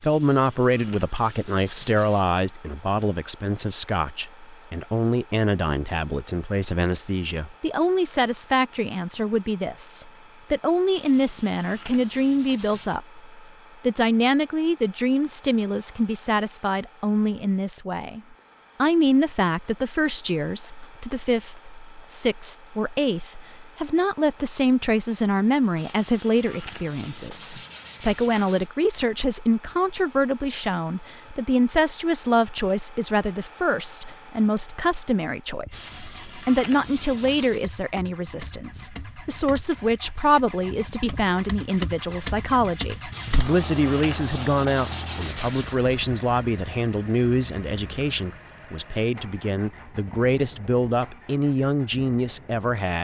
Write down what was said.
Feldman operated with a pocket knife sterilized in a bottle of expensive scotch, and only anodyne tablets in place of anesthesia. The only satisfactory answer would be this, that only in this manner can a dream be built up. That dynamically, the dream stimulus can be satisfied only in this way. I mean the fact that the first years, to the 5th, 6th, or 8th, have not left the same traces in our memory as have later experiences. Psychoanalytic research has incontrovertibly shown that the incestuous love choice is rather the first and most customary choice, and that not until later is there any resistance, the source of which probably is to be found in the individual's psychology. Publicity releases had gone out, and the public relations lobby that handled news and education was paid to begin the greatest build-up any young genius ever had